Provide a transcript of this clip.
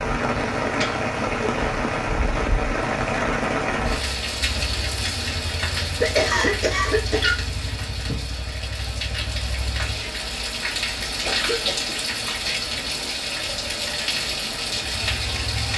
(no speech)